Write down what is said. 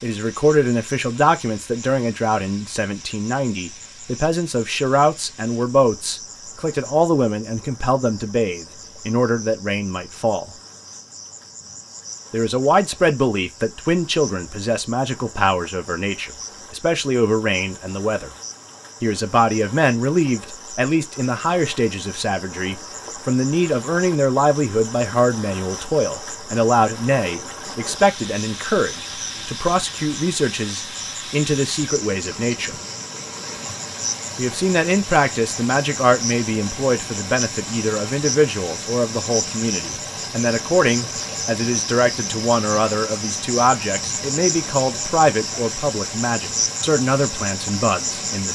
It is recorded in official documents that during a drought in 1790, the peasants of Scheroutz and Werboutz collected all the women and compelled them to bathe, in order that rain might fall. There is a widespread belief that twin children possess magical powers over nature, especially over rain and the weather. Here is a body of men relieved, at least in the higher stages of savagery, from the need of earning their livelihood by hard manual toil, and allowed, nay, expected and encouraged, to prosecute researches into the secret ways of nature. We have seen that in practice the magic art may be employed for the benefit either of individuals or of the whole community, and that according as it is directed to one or other of these two objects, it may be called private or public magic. Certain other plants and buds in the